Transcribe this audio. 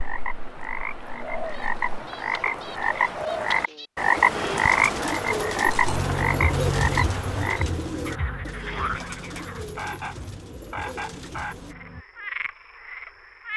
(no speech)